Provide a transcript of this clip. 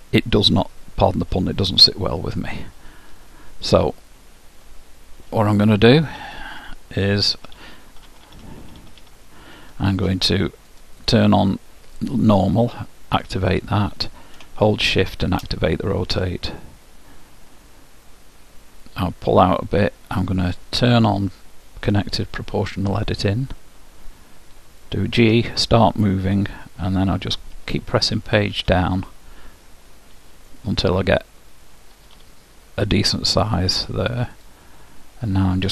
it does not, pardon the pun, it doesn't sit well with me. So what I'm going to do is I'm going to turn on normal, activate that, hold shift and activate the rotate. I'll pull out a bit. I'm going to turn on connected proportional editing, do G, start moving, and then I'll just keep pressing page down until I get a decent size there. And now I'm just